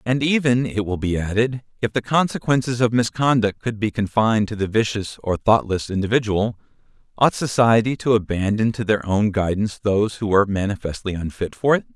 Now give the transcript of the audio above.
And even, it will be added, if the consequences of misconduct could be confined to the vicious or thoughtless individual, ought society to abandon to their own guidance those who are manifestly unfit for it?